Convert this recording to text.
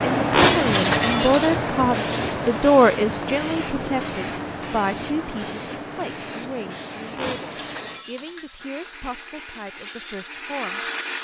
In border cottages, the door is generally protected by 2 pieces of slate arranged in a border, giving the purest possible type of the first form.